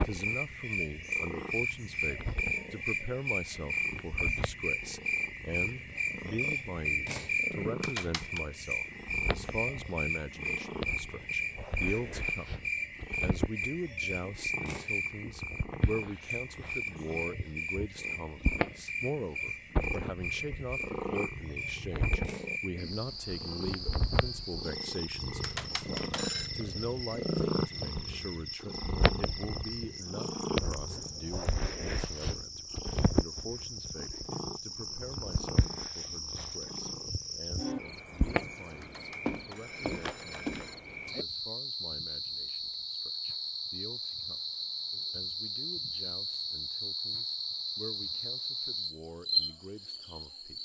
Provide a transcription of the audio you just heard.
'Tis enough for me, under fortune's favour, to prepare myself for her disgrace, and, being at my ease, to represent to myself, as far as my imagination can stretch, the ill to come, as we do at jousts and tiltings, where we counterfeit war in the greatest commonplace. Moreover, for having shaken off the court in the exchange, we have not taken leave of the principal vexations of life. 'Tis no light thing to make a sure retreat. It will be enough for us to do against another enterprise, under fortune's favour, to prepare myself for her disgrace, and, being at my ease, to represent to myself, as far as my imagination can stretch, the ill to come, as we do at jousts and tiltings, where we counterfeit war in the greatest calm of peace.